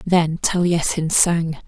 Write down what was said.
Then Taliesin sang,